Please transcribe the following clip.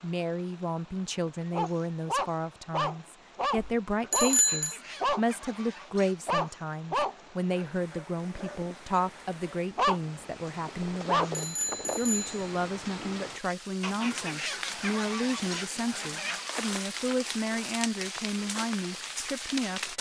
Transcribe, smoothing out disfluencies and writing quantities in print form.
Merry, romping children they were in those far-off times, yet their bright faces must have looked grave sometimes when they heard the grown people talk of the great things that were happening around them. Your mutual love is nothing but trifling nonsense, mere illusion of the senses. Suddenly a foolish Merry Andrew came behind me, tripped me up,